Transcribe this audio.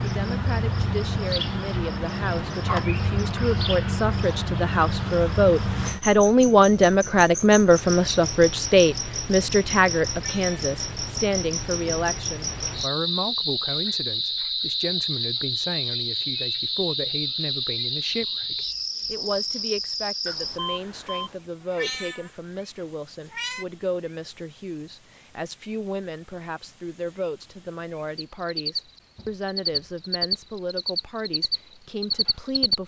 The Democratic Judiciary Committee of the House, which had refused to report suffrage to the House for a vote, had only one Democratic member from a suffrage state, Mr. Taggart of Kansas, standing for re-election. By a remarkable coincidence, this gentleman had been saying only a few days before that he had never been in a shipwreck. It was to be expected that the main strength of the vote taken from Mr. Wilson would go to Mr. Hughes, as few women perhaps threw their votes to the minority parties. Representatives of men's political parties came to plead before